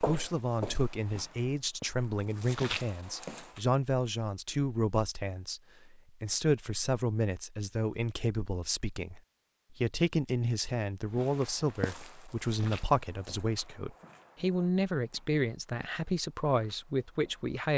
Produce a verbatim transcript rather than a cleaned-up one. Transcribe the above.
Fauchelevent took in his aged, trembling, and wrinkled hands Jean Valjean's two robust hands, and stood for several minutes as though incapable of speaking. He had taken in his hand the roll of silver which was in the pocket of his waistcoat. He will never experience that happy surprise with which we hail